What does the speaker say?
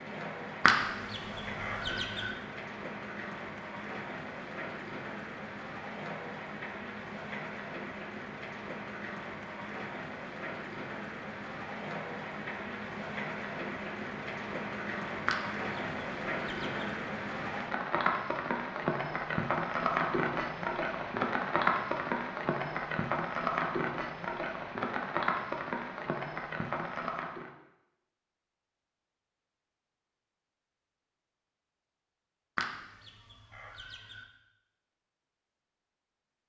(no speech)